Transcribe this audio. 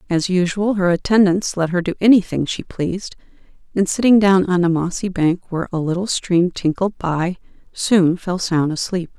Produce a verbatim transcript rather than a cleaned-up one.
As usual, her attendants let her do anything she pleased, and sitting down on a mossy bank where a little stream tinkled by, soon fell sound asleep.